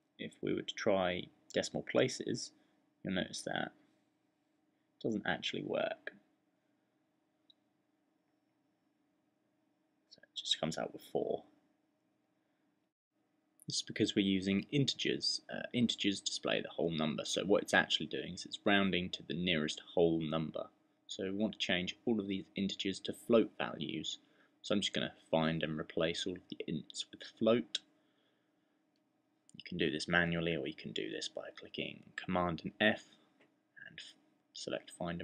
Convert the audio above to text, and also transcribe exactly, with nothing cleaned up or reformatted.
if we were to try decimal places, you'll notice that it doesn't actually work. So it just comes out with four. This is because we're using integers. Uh, integers display the whole number, so what it's actually doing is it's rounding to the nearest whole number. So we want to change all of these integers to float values. So I'm just going to find and replace all of the ints with float. You can do this manually, or you can do this by clicking Command and F and select find